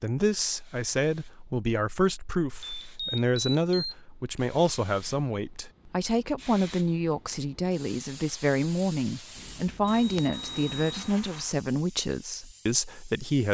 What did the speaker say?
Then this, I said, will be our first proof, and there is another which may also have some weight. I take up one of the New York City dailies of this very morning, and find in it the advertisement of 7 witches. Is that he has